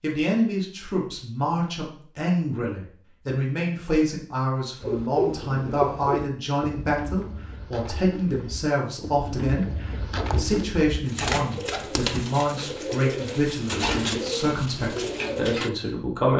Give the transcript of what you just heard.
If the enemy's troops march up angrily, then remain facing ours for a long time without either joining battle or taking themselves off again, the situation is one that demands great vigilance and circumspection. That is considerable comment.